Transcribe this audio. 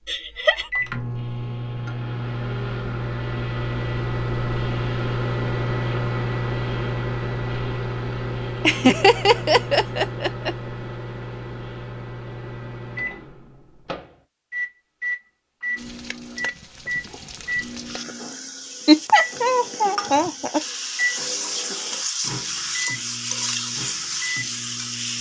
(no speech)